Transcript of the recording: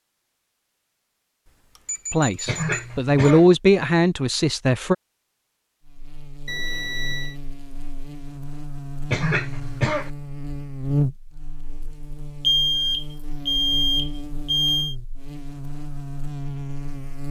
place, but they will always be at hand to assist their friends.